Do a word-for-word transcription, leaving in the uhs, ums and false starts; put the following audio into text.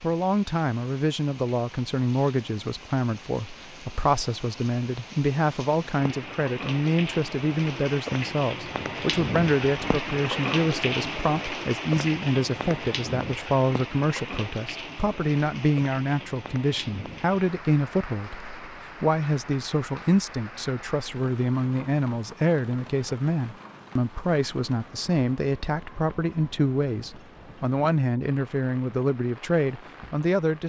For a long time, a revision of the law concerning mortgages was clamored for. A process was demanded, in behalf of all kinds of credit and in the interest of even the debtors themselves, which would render the expropriation of real estate as prompt, as easy, and as effective as that which follows a commercial protest. Property not being our natural condition, how did it gain a foothold? Why has the social instinct, so trustworthy among the animals, erred in the case of man? When price was not the same, they attacked property in two ways. On the one hand, interfering with the liberty of trade; on the other,